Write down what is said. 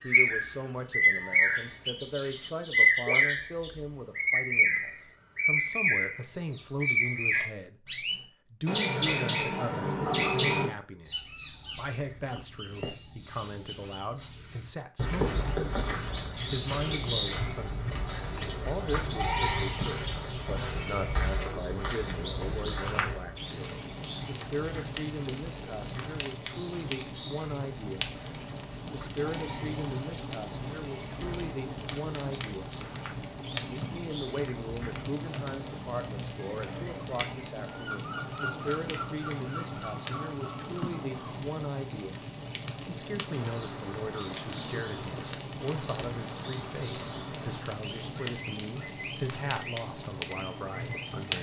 Peter was so much of an American that the very sight of a foreigner filled him with a fighting impulse. From somewhere, a saying floated into his head. Do good unto others is the key of happiness. By heck, that's true, he commented aloud, and sat smoking. His mind aglow. All this was strictly true, but not pacified and given or was in a black shield. The spirit of freedom in this passenger was truly the one idea. The spirit of freedom in this passenger was truly the one idea. Meet me in the waiting room at Guggenheim's department store at 2 o'clock this afternoon. The spirit of freedom in this passenger was truly the one idea. He scarcely noticed the loiterers who stared at him, or thought of his street face, his trousers split at the knee, his hat lost on the wild ride under